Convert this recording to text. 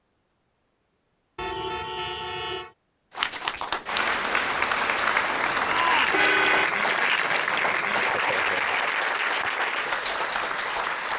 (no speech)